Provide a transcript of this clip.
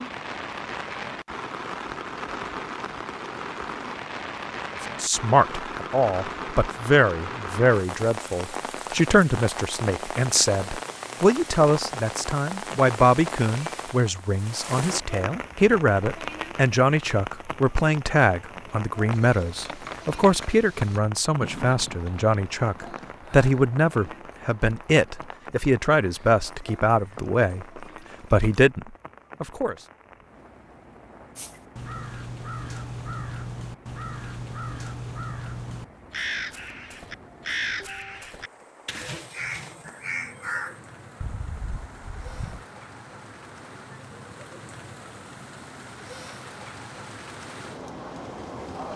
Not smart at all, but very, very dreadful. She turned to Mr. Snake and said, "Will you tell us next time why Bobby Coon wears rings on his tail?" Peter Rabbit and Johnny Chuck were playing tag on the Green Meadows. Of course, Peter can run so much faster than Johnny Chuck that he would never have been it if he had tried his best to keep out of the way. But he didn't, of course.